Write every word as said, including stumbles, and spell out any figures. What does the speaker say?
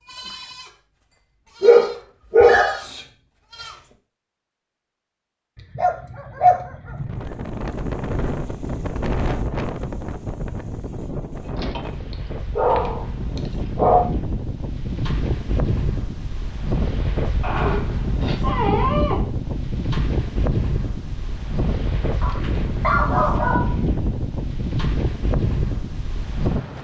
(no speech)